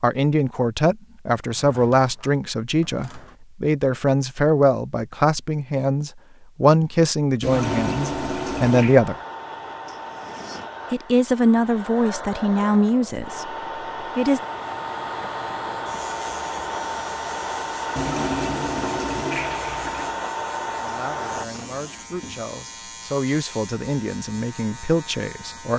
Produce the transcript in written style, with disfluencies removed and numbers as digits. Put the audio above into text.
Our Indian quartet, after several last drinks of chicha, bade their friends farewell by clasping hands, one kissing the joined hands, and then the other. It is of another voice that he now muses. It is... Wearing large fruit shells, so useful to the Indians in making pilches, or